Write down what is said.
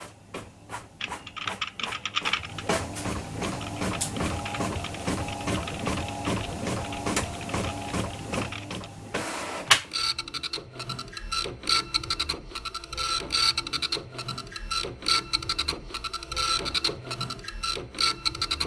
(no speech)